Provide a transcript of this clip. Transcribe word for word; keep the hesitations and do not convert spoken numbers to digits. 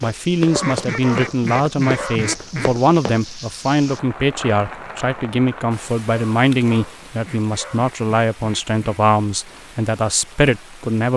My feelings must have been written large on my face, for one of them, a fine-looking patriarch, tried to give me comfort by reminding me that we must not rely upon strength of arms, and that our spirit could never